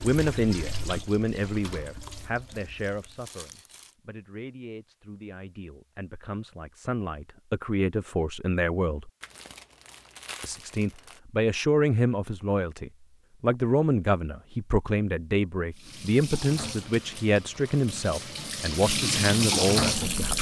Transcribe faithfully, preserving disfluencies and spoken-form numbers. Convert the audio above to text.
Women of India, like women everywhere, have their share of suffering, but it radiates through the ideal and becomes like sunlight, a creative force in their world. The sixteenth, by assuring him of his loyalty. Like the Roman governor, he proclaimed at daybreak the impotence with which he had stricken himself and washed his hands of all that was to happen.